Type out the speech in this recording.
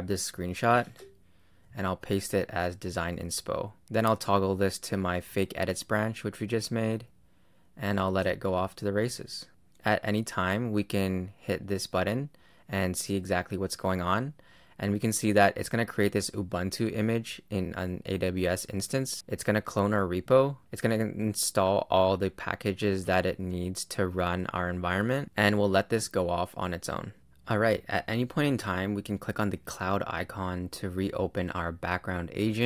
this screenshot and I'll paste it as design inspo. Then I'll toggle this to my fake edits branch, which we just made, and I'll let it go off to the races. At any time, we can hit this button and see exactly what's going on. And we can see that it's going to create this Ubuntu image in an AWS instance. It's going to clone our repo. It's going to install all the packages that it needs to run our environment, and we'll let this go off on its own. Alright, at any point in time, we can click on the cloud icon to reopen our background agent.